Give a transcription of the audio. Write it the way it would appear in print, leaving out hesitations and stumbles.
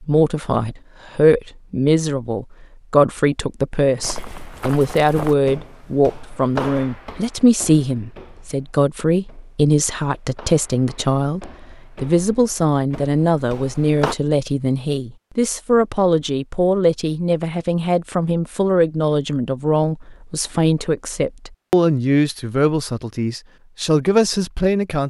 Mortified, hurt, miserable, Godfrey took the purse, and without a word walked from the room. "Let me see him," said Godfrey, in his heart detesting the child, the visible sign that another was nearer to Letty than he. This for apology poor Letty, never having had from him fuller acknowledgment of wrong, was fain to accept. "Unused to verbal subtleties, shall give us his plain account